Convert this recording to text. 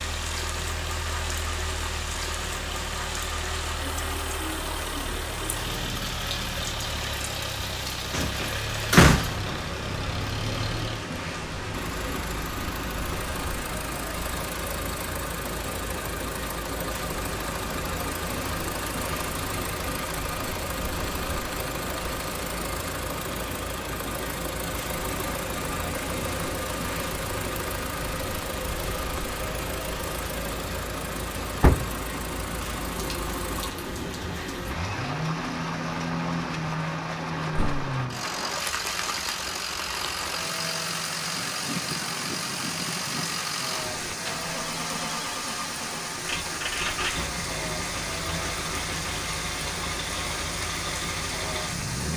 (no speech)